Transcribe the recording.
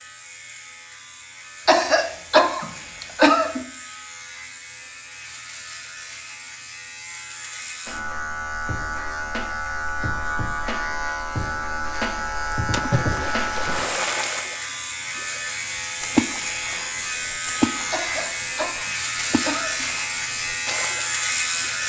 (no speech)